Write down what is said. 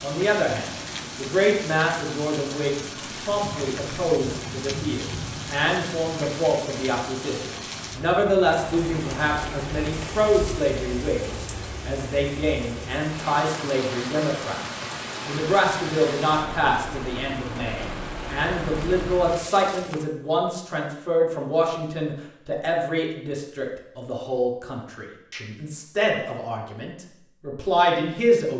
On the other hand, the great mass of northern Whigs promptly opposed the repeal and formed the bulk of the opposition, nevertheless losing perhaps as many pro-slavery Whigs as they gained anti-slavery Democrats. The Nebraska bill did not pass till the end of May, and the political excitement was at once transferred from Washington to every district of the whole country. Instead of argument, replied in his